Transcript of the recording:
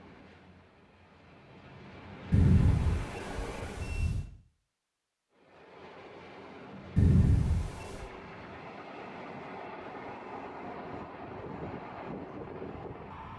(no speech)